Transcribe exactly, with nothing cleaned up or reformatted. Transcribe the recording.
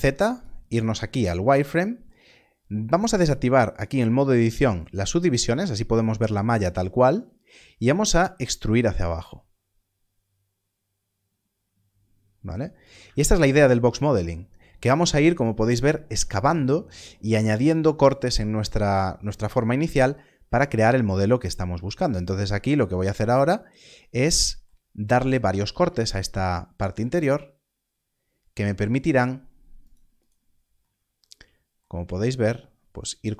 Z, irnos aquí al wireframe. Vamos a desactivar aquí en el modo edición las subdivisiones, así podemos ver la malla tal cual, y vamos a extruir hacia abajo. ¿Vale? Y esta es la idea del box modeling, que vamos a ir, como podéis ver, excavando y añadiendo cortes en nuestra, nuestra forma inicial para crear el modelo que estamos buscando. Entonces aquí lo que voy a hacer ahora es darle varios cortes a esta parte interior que me permitirán, como podéis ver, pues ir